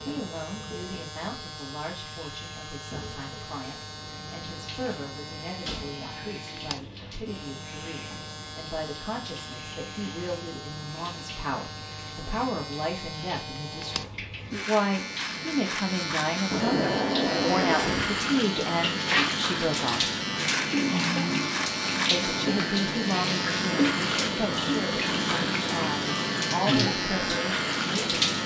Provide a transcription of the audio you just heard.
He alone knew the amount of the large fortune of his sometime client, and his fervor was inevitably increased by the cupidity of Giry, and by the consciousness that he wielded an enormous power, the power of life and death in the district. "Why, you may come in dying of hunger, worn out with fatigue, and—" She broke off. But that she had been too long in the room, for she felt sure that he was going to add, "all those preparations needed."